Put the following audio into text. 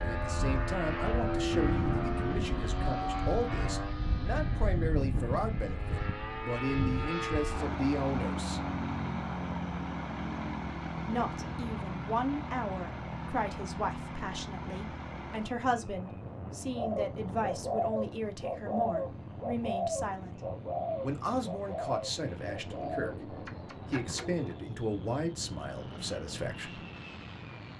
At the same time, I want to show you that the Commission has accomplished all this not primarily for our benefit, but in the interests of the owners. Not even 1 hour, cried his wife passionately, and her husband, seeing that advice would only irritate her more, remained silent. When Osborn caught sight of Ashton Kirk, he expanded into a wide smile of satisfaction.